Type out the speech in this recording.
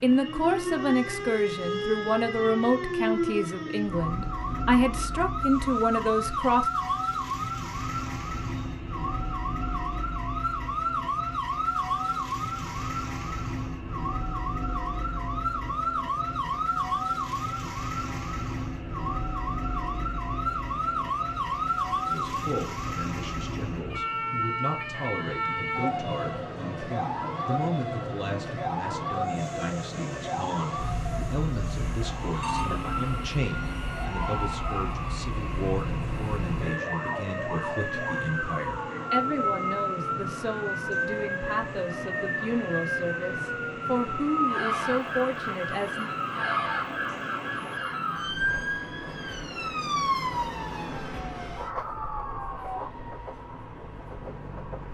In the course of an excursion through one of the remote counties of England, I had struck into one of those full of ambitious generals who would not tolerate a dotard and king. The moment that the last of the Macedonian dynasty was gone, the elements of discord seemed unchained, and the double scourge of civil war and foreign invasion began to afflict the empire. Everyone knows the soul-subduing pathos of the funeral service, for who is so fortunate as